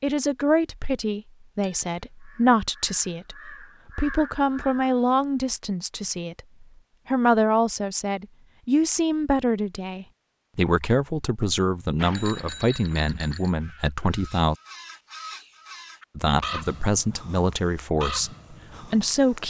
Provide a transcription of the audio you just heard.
"It is a great pity," they said, "not to see it. People come from a long distance to see it." Her mother also said, "You seem better today." They were careful to preserve the number of fighting men and women at 20,000, that of the present military force, and so